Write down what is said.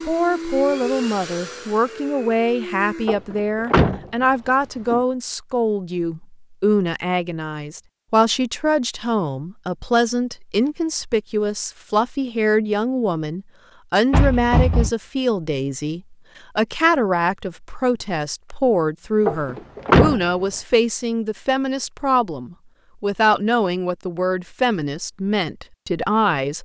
Poor little mother, working away happy up there, and I've got to go and scold you, Una agonized. While she trudged home, a pleasant, inconspicuous, fluffy-haired young woman, undramatic as a field daisy, a cataract of protest poured through her. Una was facing the feminist problem, without knowing what the word feminist meant. Eyes